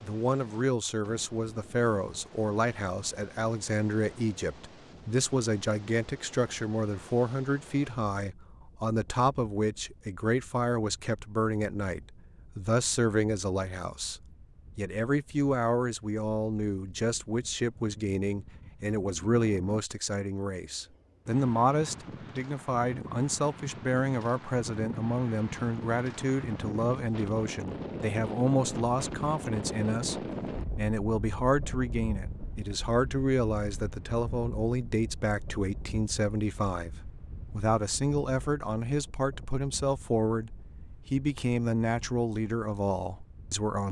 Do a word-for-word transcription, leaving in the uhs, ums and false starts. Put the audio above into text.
The one of real service was the Pharos, or lighthouse, at Alexandria, Egypt. This was a gigantic structure more than four hundred feet high, on the top of which a great fire was kept burning at night, thus serving as a lighthouse. Yet every few hours we all knew just which ship was gaining, and it was really a most exciting race. Then the modest, dignified, unselfish bearing of our president among them turned gratitude into love and devotion. They have almost lost confidence in us, and it will be hard to regain it. It is hard to realize that the telephone only dates back to eighteen seventy-five. Without a single effort on his part to put himself forward, he became the natural leader of all. These were on